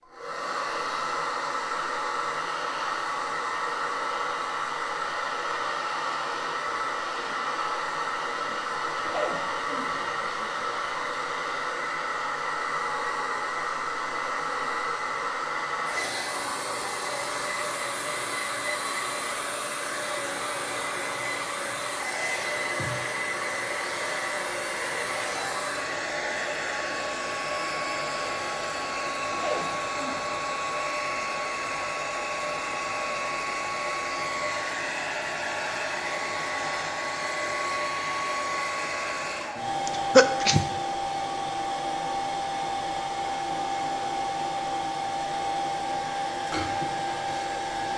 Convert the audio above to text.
(no speech)